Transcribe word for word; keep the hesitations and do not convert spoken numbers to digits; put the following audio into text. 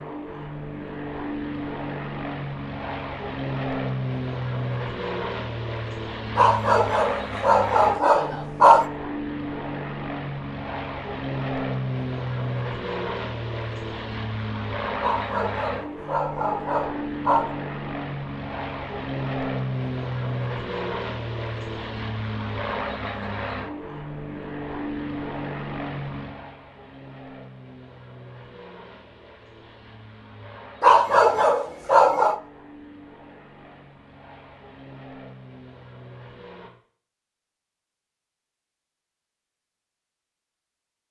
(no speech)